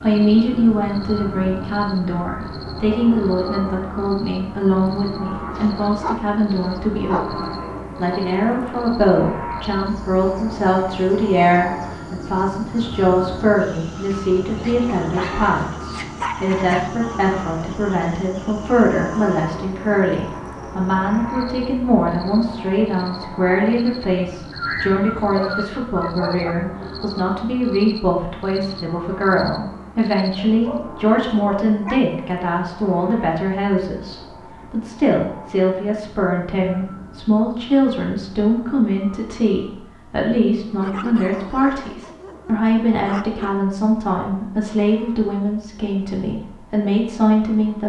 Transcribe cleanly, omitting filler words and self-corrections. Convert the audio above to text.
I immediately went to the great cabin door, taking the lieutenant that called me along with me, and caused the cabin door to be opened. Like an arrow from a bow, Champ hurled himself through the air and fastened his jaws firmly in the seat of the offender's pants, in a desperate effort to prevent him from further molesting Curly, a man who had taken more than one stray down squarely in the face during the course of his football career was not to be rebuffed by a slip of a girl. Eventually, George Morton did get asked to all the better houses, but still Sylvia spurned him. Small children don't come in to tea, at least not when there's parties. After I had been out of the cabin some time, a slave of the women's came to me and made sign to me that